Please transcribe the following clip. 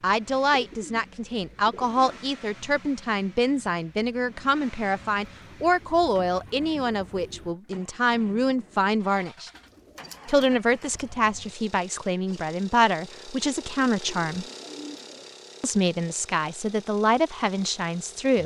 iDelight does not contain alcohol, ether, turpentine, benzine, vinegar, common paraffine, or coal oil, any one of which will in time ruin fine varnish. Children avert this catastrophe by exclaiming bread and butter, which is a counter charm. Made in the sky so that the light of heaven shines through.